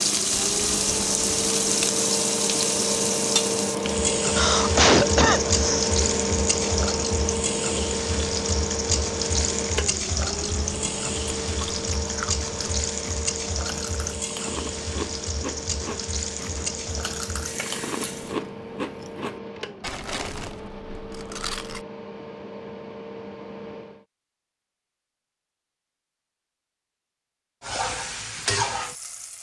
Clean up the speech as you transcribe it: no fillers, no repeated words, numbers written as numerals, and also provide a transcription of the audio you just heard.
(no speech)